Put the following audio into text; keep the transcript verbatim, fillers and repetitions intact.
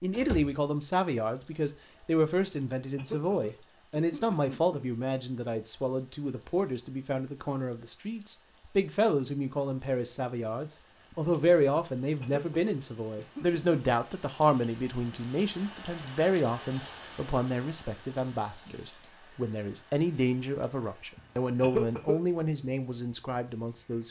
In Italy, we call them Savoyards because they were first invented in Savoy. And it's not my fault if you imagined that I'd swallowed two of the porters to be found at the corner of the streets. Big fellows whom you call in Paris Savoyards, although very often they've never been in Savoy. There is no doubt that the harmony between two nations depends very often upon their respective ambassadors, when there is any danger of a rupture. Though a nobleman only when his name was inscribed amongst those